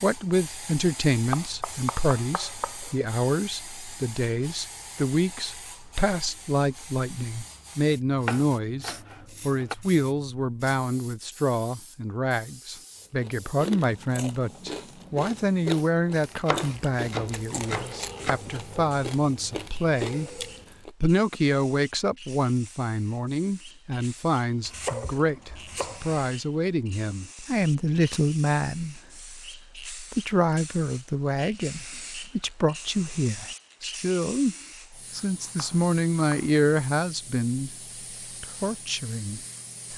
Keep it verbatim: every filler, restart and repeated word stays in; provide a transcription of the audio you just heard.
What with entertainments and parties, the hours, the days, the weeks passed like lightning, made no noise, for its wheels were bound with straw and rags. Beg your pardon, my friend, but why then are you wearing that cotton bag over your ears? After five months of play, Pinocchio wakes up one fine morning and finds a great surprise awaiting him. I am the little man, the driver of the wagon which brought you here. Still, since this morning my ear has been torturing.